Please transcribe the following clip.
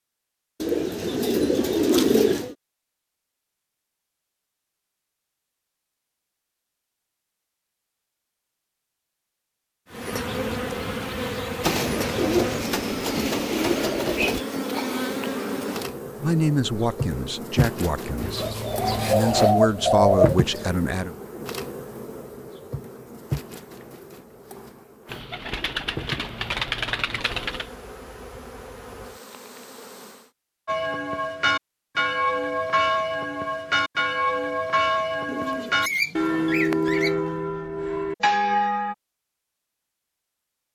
My name is Watkins, Jack Watkins. And then some words followed which Adam.